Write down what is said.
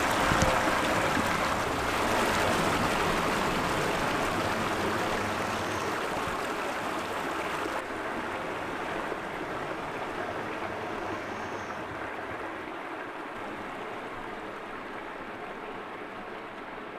(no speech)